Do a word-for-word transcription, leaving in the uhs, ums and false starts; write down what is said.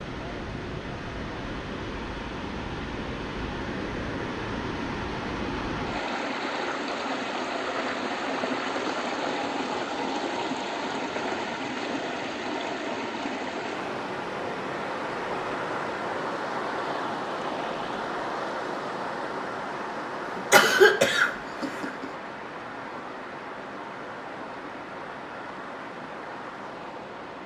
(no speech)